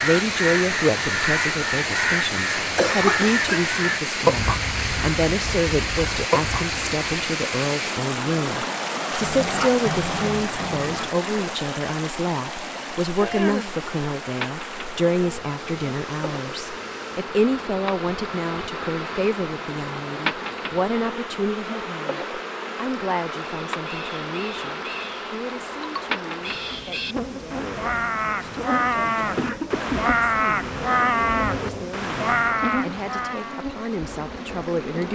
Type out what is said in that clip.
Lady Julia, who had been present at their discussions, had agreed to receive this guest, and then a servant was to ask him to step into the Earl's own room. To sit still with his hands closed over each other on his lap was work enough for Colonel Dale during his after-dinner hours. If any fellow wanted now to curry favour with the young lady, what an opportunity he had! "I'm glad you found something to amuse you, though it has seemed to me that you and Dad have much to each other. Next time, you know, was there enough, and had to take upon himself the trouble of introducing